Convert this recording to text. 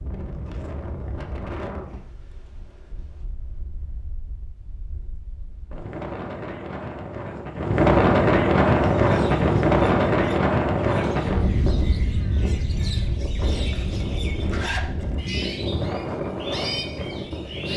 (no speech)